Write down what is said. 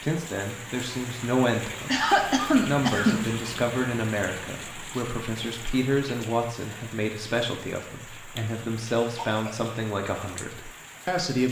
Since then, there seems no end to them. Numbers have been discovered in America, where Professors Peters and Watson have made a specialty of them, and have themselves found something like 100. Capacity